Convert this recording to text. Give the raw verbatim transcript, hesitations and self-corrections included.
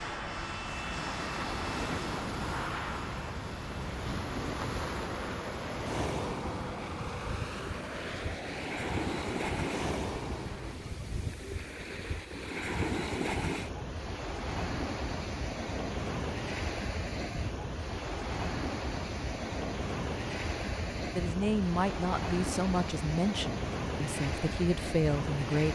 That his name might not be so much as mentioned, he said that he had failed in the great